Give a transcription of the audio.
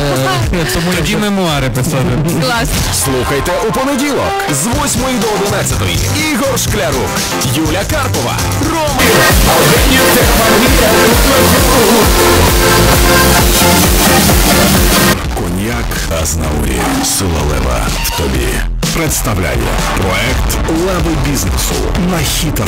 Тоді мемуари писати. Клас. Слухайте у понеділок з 8 до 11. Ігор Шклярук, Юля Карпова, Рома. Коньяк Азнаурі. Сила лева в тобі. Представляє проект Леви бізнесу на Хіт.